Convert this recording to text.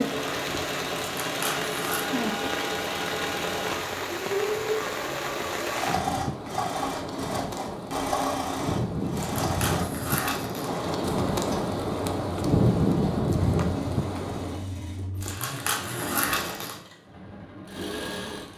(no speech)